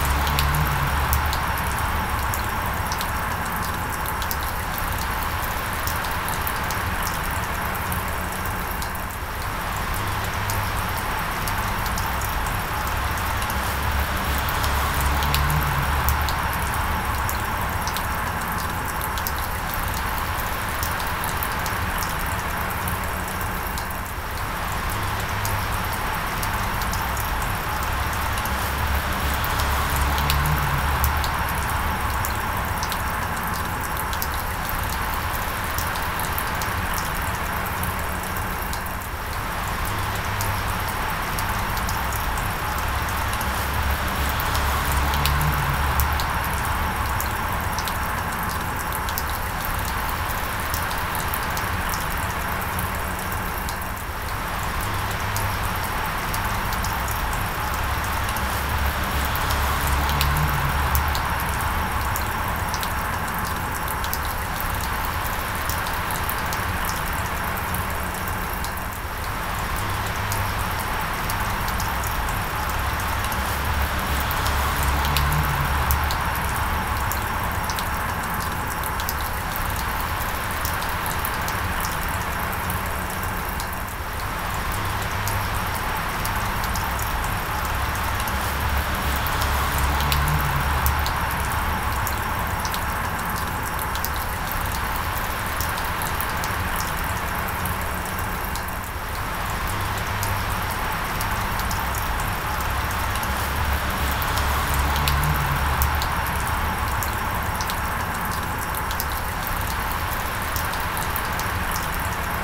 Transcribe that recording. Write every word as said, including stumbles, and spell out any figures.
(no speech)